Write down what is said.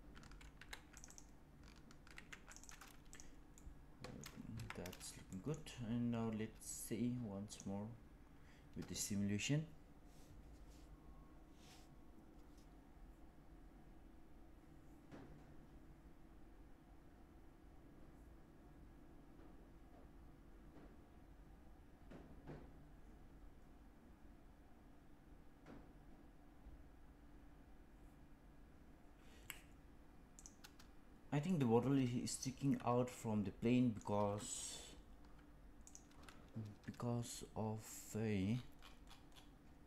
That's looking good. And now let's see once more with the simulation. I think the bottle is sticking out from the plane because of a